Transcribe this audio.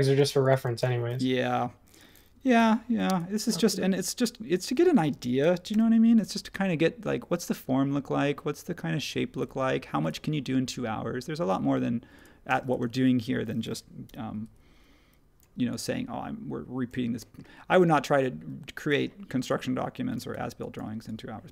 are just for reference anyways. Yeah. This is just, and it's to get an idea. Do you know what I mean? It's just to kind of get like, what's the form look like? What's the kind of shape look like? How much can you do in 2 hours? There's a lot more than at what we're doing here than just, you know, saying, oh, we're repeating this. I would not try to create construction documents or as-built drawings in 2 hours.